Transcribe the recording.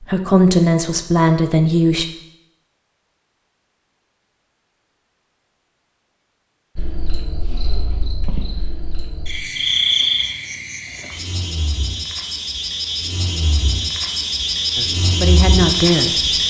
Her countenance was blander than usual. But he had not dared.